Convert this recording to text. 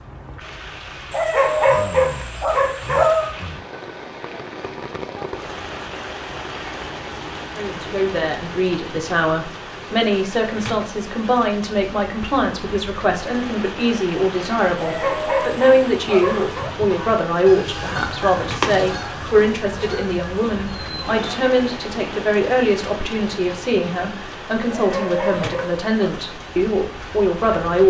음. 음. To go there and read at this hour. Many circumstances combine to make my compliance with his request anything but easy or desirable. But knowing that you, or your brother I ought perhaps rather to say, were interested in the young woman, I determined to take the very earliest opportunity of seeing her and consulting with her medical attendant. You, or your brother I ought